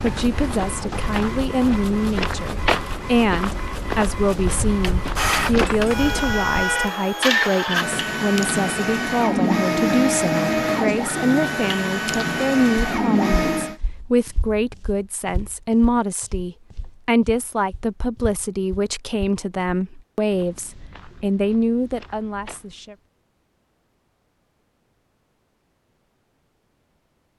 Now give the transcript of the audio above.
but she possessed a kindly and winning nature, and, as will be seen, the ability to rise to heights of greatness when necessity called on her to do so. Grace and her family took their new prominence with great good sense and modesty, and disliked the publicity which came to them waves, and they knew that unless the ship